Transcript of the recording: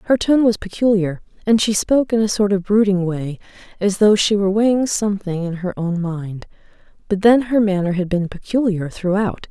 Her tone was peculiar, and she spoke in a sort of brooding way, as though she were weighing something in her own mind. But then her manner had been peculiar throughout.